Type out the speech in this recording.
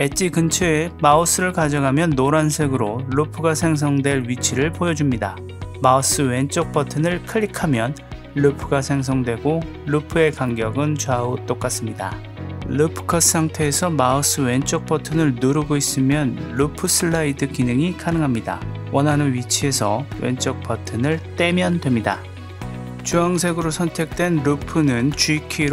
엣지 근처에 마우스를 가져가면 노란색으로 루프가 생성될 위치를 보여줍니다. 마우스 왼쪽 버튼을 클릭하면 루프가 생성되고 루프의 간격은 좌우 똑같습니다. 루프 컷 상태에서 마우스 왼쪽 버튼을 누르고 있으면 루프 슬라이드 기능이 가능합니다. 원하는 위치에서 왼쪽 버튼을 떼면 됩니다. 주황색으로 선택된 루프는 G키로